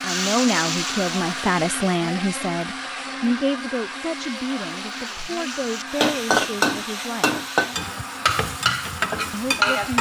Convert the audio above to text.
"I know now who killed my fattest lamb," he said, and gave the goat such a beating that the poor goat barely escaped with his life.